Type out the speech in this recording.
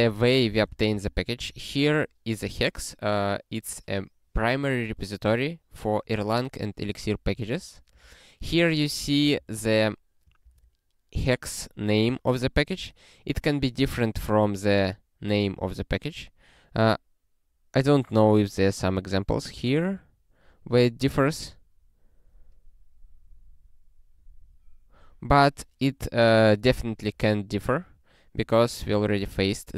The way we obtain the package here is a hex. It's a primary repository for Erlang and Elixir packages. Here you see the hex name of the package. It can be different from the name of the package. I don't know if there are some examples here where it differs, but it definitely can differ because we already faced